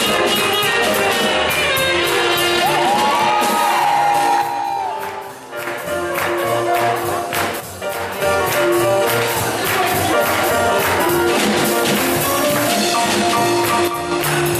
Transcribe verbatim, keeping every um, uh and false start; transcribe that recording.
(no speech)